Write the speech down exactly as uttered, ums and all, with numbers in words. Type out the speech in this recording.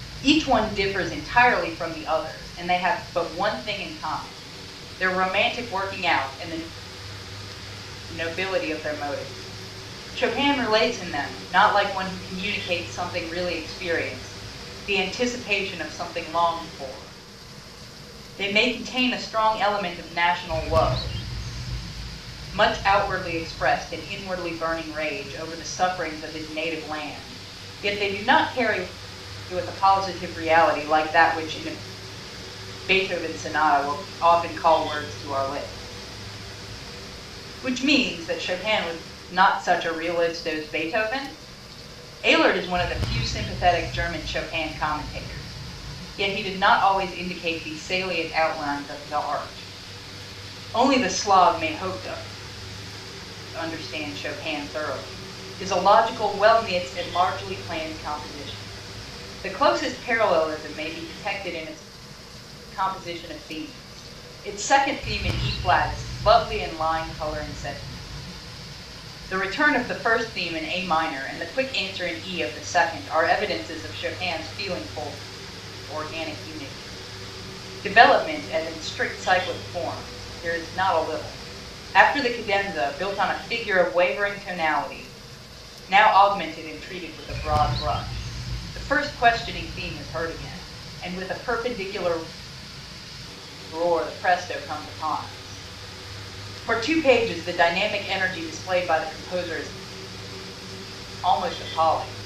Each one differs entirely from the others, and they have but one thing in common. Their romantic working out and the nobility of their motives. Chopin relates in them, not like one who communicates something really experienced, the anticipation of something longed for. They may contain a strong element of national woe, much outwardly expressed and inwardly burning rage over the sufferings of his native land, yet they do not carry with a positive reality like that which in a Beethoven sonata will often call words to our lips. Which means that Chopin was not such a realist as Beethoven. Ehlert is one of the few sympathetic German Chopin commentators, yet he did not always indicate the salient outlines of the art. Only the Slav may hope to understand Chopin thoroughly. It is a logical, well-knit, and largely planned composition. The closest parallelism may be detected in its composition of themes. Its second theme in E-flat is lovely in line, color, and sentiment. The return of the first theme in A minor and the quick answer in E of the second are evidences of Chopin's feelingful organic unity. Development as in strict cyclic form, there is not a little. After the cadenza, built on a figure of wavering tonality, now augmented and treated with a broad brush. The first questioning theme is heard again, and with a perpendicular roar, the presto comes upon us. For two pages, the dynamic energy displayed by the composer is almost appalling.